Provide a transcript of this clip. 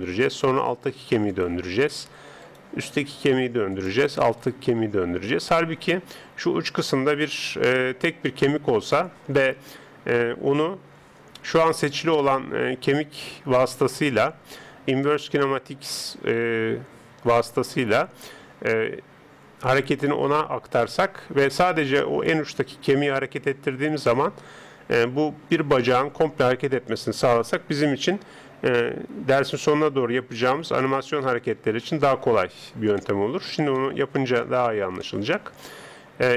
döndüreceğiz. Sonra alttaki kemiği döndüreceğiz. Üstteki kemiği döndüreceğiz. Alttaki kemiği döndüreceğiz. Halbuki şu uç kısımda tek bir kemik olsa ve onu şu an seçili olan kemik vasıtasıyla inverse kinematics vasıtasıyla hareketini ona aktarsak ve sadece o en uçtaki kemiği hareket ettirdiğimiz zaman bu bir bacağın komple hareket etmesini sağlasak bizim için dersin sonuna doğru yapacağımız animasyon hareketleri için daha kolay bir yöntem olur. Şimdi onu yapınca daha iyi anlaşılacak.